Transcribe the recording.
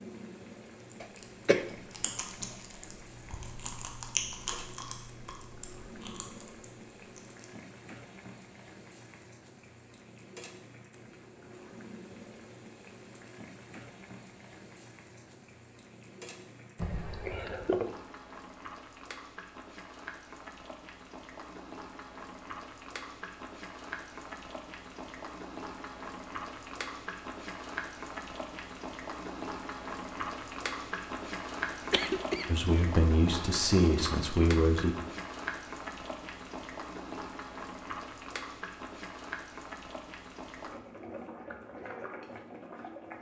As we have been used to see since we arose.